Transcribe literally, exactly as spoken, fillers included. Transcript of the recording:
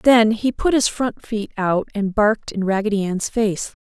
Then he put his front feet out and barked in Raggedy Ann's face.